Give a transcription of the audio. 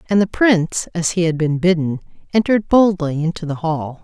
And the prince, as he had been bidden, entered boldly into the hall.